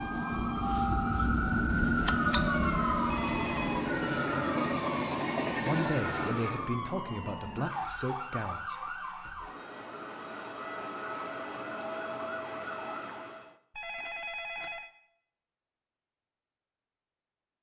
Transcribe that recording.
One day, when they had been talking about the black silk gowns,